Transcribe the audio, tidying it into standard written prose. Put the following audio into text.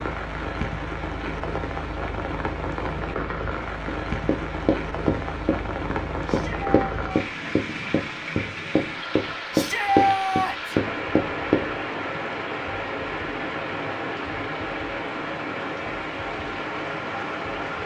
(no speech)